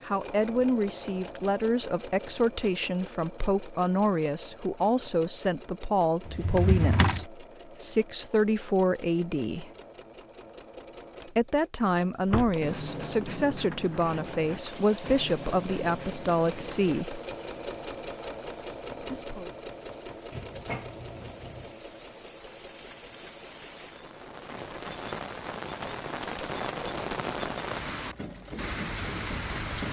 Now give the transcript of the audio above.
How Edwin received letters of exhortation from Pope Honorius, who also sent the pall to Paulinus. 634 AD. At that time, Honorius, successor to Boniface, was bishop of the Apostolic See.